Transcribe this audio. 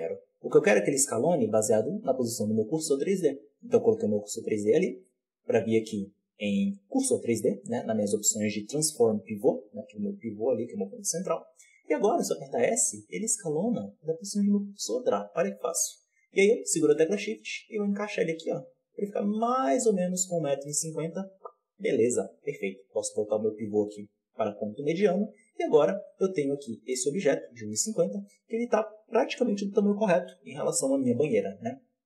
O que eu quero é que ele escalone baseado na posição do meu cursor 3D. Então, eu coloquei o meu cursor 3D ali, para vir aqui em cursor 3D, né, nas minhas opções de Transform Pivot, né, que é o meu pivô ali, que é o meu ponto central. E agora, se eu apertar S, ele escalona da posição do meu cursor Drag. Olha que fácil. E aí, eu seguro a tecla Shift e eu encaixo ele aqui, ó, para ele ficar mais ou menos com 1,50 m. Beleza, perfeito. Posso voltar o meu pivô aqui para ponto mediano. E agora eu tenho aqui esse objeto de 1,50 m, que ele está praticamente do tamanho correto em relação à minha banheira, né?